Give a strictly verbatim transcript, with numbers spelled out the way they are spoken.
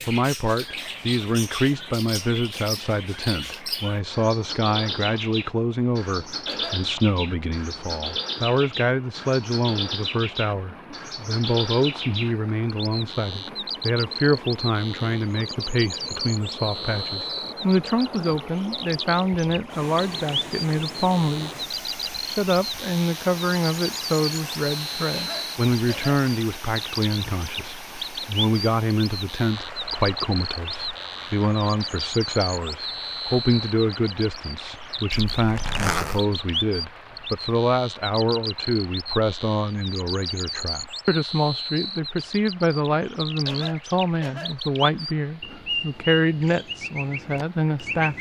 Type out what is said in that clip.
For my part, these were increased by my visits outside the tent, when I saw the sky gradually closing over and snow beginning to fall. Bowers guided the sledge alone for the first hour. Then both Oates and he remained alongside it. They had a fearful time trying to make the pace between the soft patches. When the trunk was open, they found in it a large basket made of palm leaves, shut up and the covering of it sewed with red thread. When we returned, he was practically unconscious, and when we got him into the tent, quite comatose. We went on for six hours, hoping to do a good distance, which in fact I suppose we did. But for the last hour or two we pressed on into a regular trap. At a small street, they perceived by the light of the moon a tall man with a white beard, who carried nets on his head and a staff